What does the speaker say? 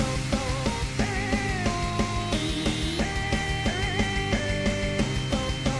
(no speech)